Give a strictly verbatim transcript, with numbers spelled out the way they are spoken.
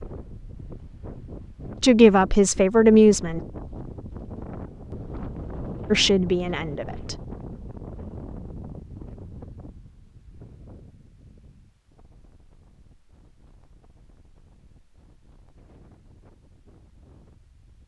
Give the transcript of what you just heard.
to give up his favorite amusement. There should be an end of it.